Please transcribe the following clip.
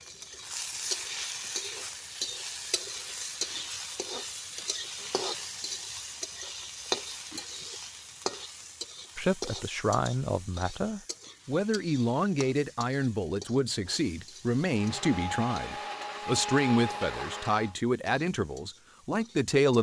At the shrine of matter? Whether elongated iron bullets would succeed remains to be tried. A string with feathers tied to it at intervals, like the tail of